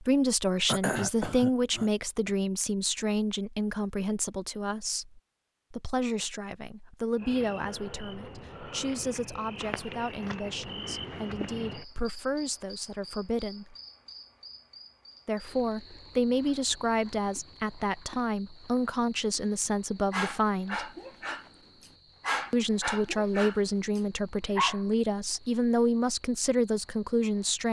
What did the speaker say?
Dream distortion is the thing which makes the dream seem strange and incomprehensible to us. The pleasure striving, the libido as we term it, chooses its objects without inhibitions, and indeed prefers those that are forbidden. Therefore, they may be described as, at that time, unconscious in the sense above defined. Conclusions to which our labors in dream interpretation lead us, even though we must consider those conclusions strange.